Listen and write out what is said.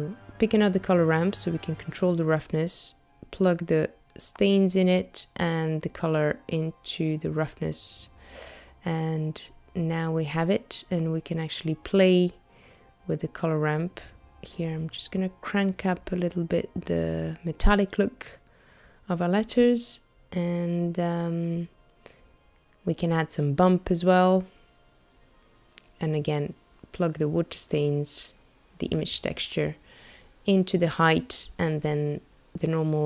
picking out the color ramp so we can control the roughness, plug the stains in it and the color into the roughness, and now we have it and we can actually play with the color ramp. Here I'm just gonna crank up a little bit the metallic look of our letters, and we can add some bump as well, and again plug the water stains, the image texture, into the height and then the normal